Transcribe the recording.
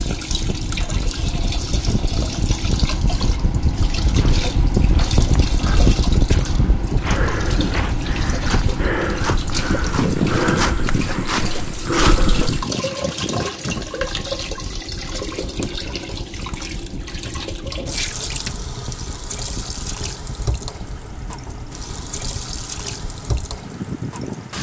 (no speech)